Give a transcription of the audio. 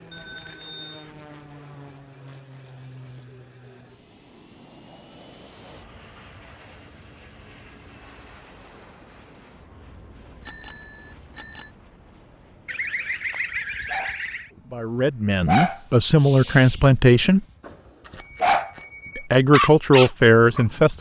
By red men, a similar transplantation. Agricultural fairs and festivals